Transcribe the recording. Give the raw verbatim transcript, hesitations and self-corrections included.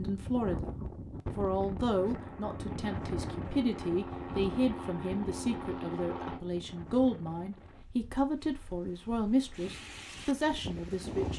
in Florida. For although, not to tempt his cupidity, they hid from him the secret of their Appalachian gold mine, he coveted for his royal mistress possession of this rich